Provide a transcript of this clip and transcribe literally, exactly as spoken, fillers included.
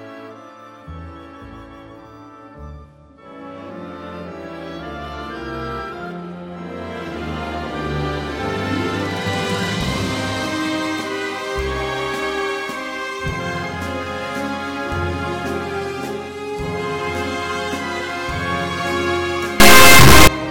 (no speech)